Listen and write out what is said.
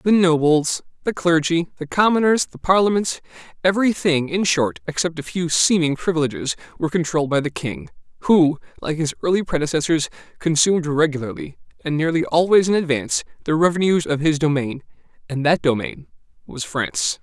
the nobles, the clergy, the commoners, the parliaments, everything, in short, except a few seeming privileges, were controlled by the king, who, like his early predecessors, consumed regularly, and nearly always in advance, the revenues of his domain, and that domain was France.